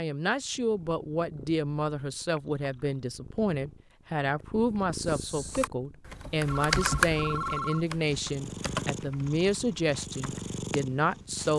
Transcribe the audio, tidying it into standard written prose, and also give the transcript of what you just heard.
I am not sure but what dear mother herself would have been disappointed had I proved myself so fickle, and my disdain and indignation at the mere suggestion did not so